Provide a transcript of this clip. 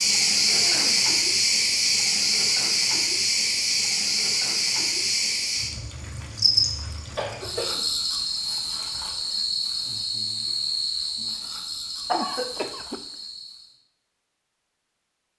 (no speech)